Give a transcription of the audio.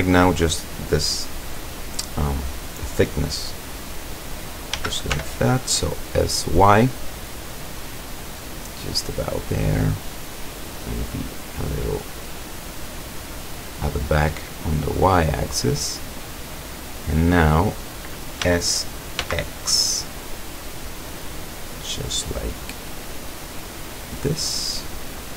now just this thickness, just like that. So SY, just about there, maybe a little at the back on the y-axis, and now SX, just like this.